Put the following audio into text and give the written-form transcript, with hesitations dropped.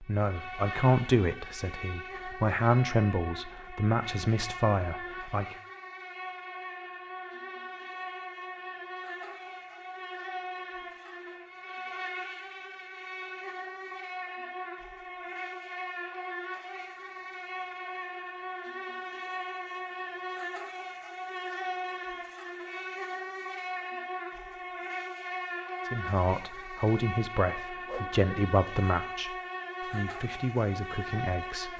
"No, I can't do it," said he. "My hand trembles. The match has missed fire. In heart, holding his breath, he gently rubbed the match. He knew 50 ways of cooking eggs,